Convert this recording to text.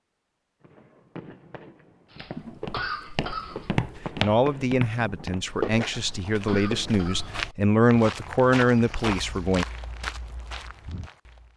And all of the inhabitants were anxious to hear the latest news and learn what the coroner and the police were going.